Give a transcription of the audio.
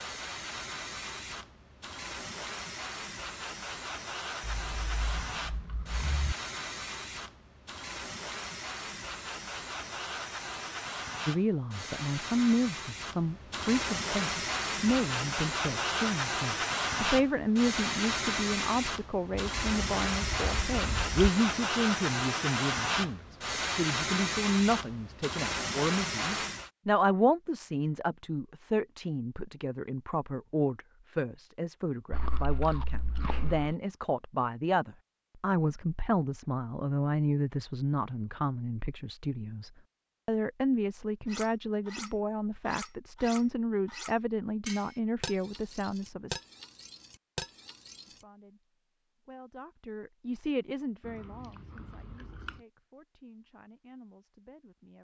He realized that by some miracle, some freak of fate, no one had been killed during the race. A favorite amusement used to be an obstacle race when the barn was full of hay. Will you superintend the assembly of the scenes, so that you can be sure nothing's taken out or omitted? Now, I want the scenes up to 13 put together in proper order, first as photographed by one camera, then as caught by the other. I was compelled to smile, although I knew that this was not uncommon in picture studios. Mother enviously congratulated the boy on the fact that stones and roots evidently did not interfere with the soundness of his. Responded, "Well, Doctor, you see it isn't very long since I used to take 14 china animals to bed with me